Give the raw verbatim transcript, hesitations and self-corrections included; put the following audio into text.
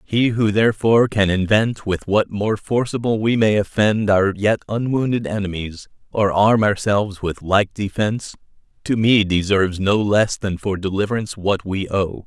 He who therefore can invent with what more forcible we may offend our yet unwounded enemies, or arm ourselves with like defense, to me deserves no less than for deliverance what we owe.